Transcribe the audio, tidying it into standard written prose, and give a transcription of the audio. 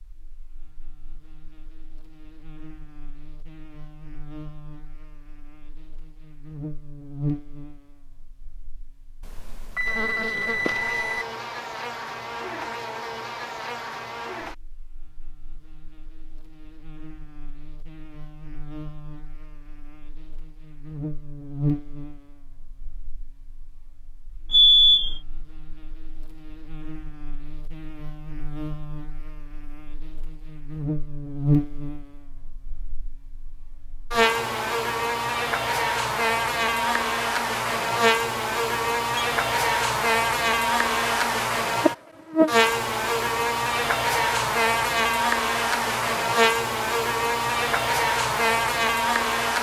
(no speech)